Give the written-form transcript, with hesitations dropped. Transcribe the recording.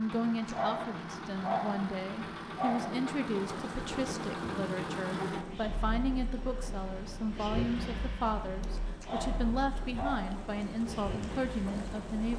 Going into Elphinstone one day, he was introduced to patristic literature by finding at the booksellers some volumes of the Fathers which had been left behind by an insolvent clergyman of the neighborhood.